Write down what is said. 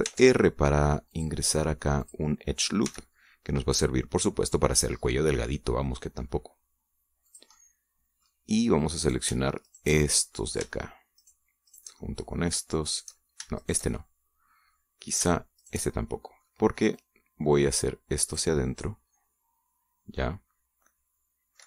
R para ingresar acá un edge loop, que nos va a servir por supuesto para hacer el cuello delgadito, vamos que tampoco. Y vamos a seleccionar estos de acá, junto con estos. No, este no. Quizá este tampoco, porque voy a hacer esto hacia adentro. Ya.